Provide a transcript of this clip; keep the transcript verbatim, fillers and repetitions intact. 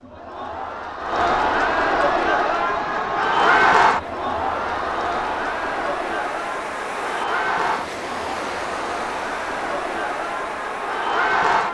(no speech)